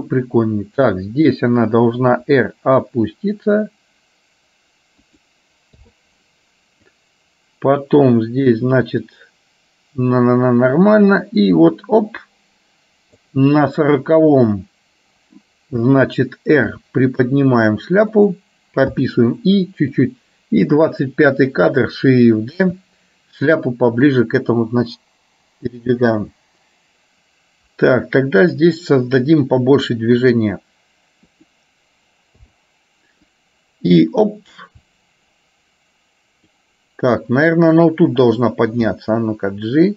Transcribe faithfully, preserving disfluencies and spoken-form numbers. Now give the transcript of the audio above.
прикольный. Так, здесь она должна R опуститься. Потом здесь, значит, на, на, на нормально. И вот, оп, на сороковом, значит, R приподнимаем шляпу, прописываем И чуть-чуть. И двадцать пятый кадр Shift D, шляпу поближе к этому, значит, передвигаем. Так, тогда здесь создадим побольше движения. И оп. Так, наверное, она вот тут должна подняться. А ну-ка, G.